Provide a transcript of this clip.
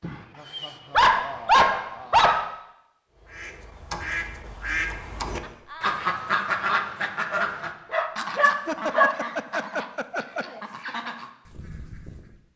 (no speech)